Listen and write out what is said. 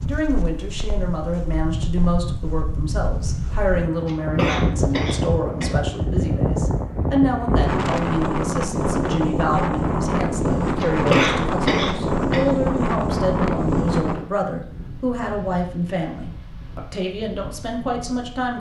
During the winter, she and her mother had managed to do most of the work themselves, hiring little Mary Robinson next door on especially busy days, and now and then calling in the assistance of Jimmy Bowden and his hand-sled to carry orders to customers. The older and homestead belonged to his older brother, who had a wife and family. Octavian don't spend quite so much time